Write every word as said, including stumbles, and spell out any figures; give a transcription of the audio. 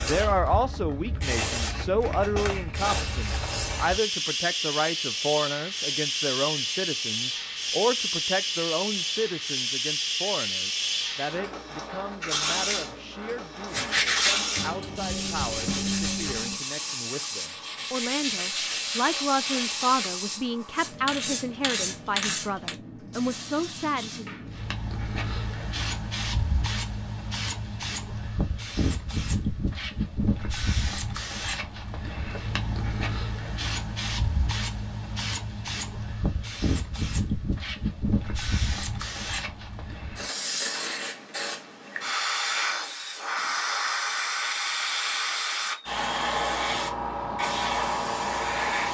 There are also weak nations so utterly incompetent either to protect the rights of foreigners against their own citizens, or to protect their own citizens against foreigners, that it becomes a matter of sheer duty for some outside power to interfere in connection with them. Orlando, like Rosalind's father, was being kept out of his inheritance by his brother, and was so sad he...